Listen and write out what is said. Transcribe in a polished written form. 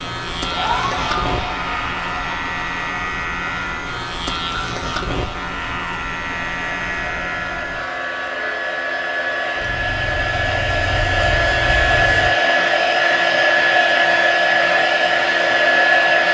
(no speech)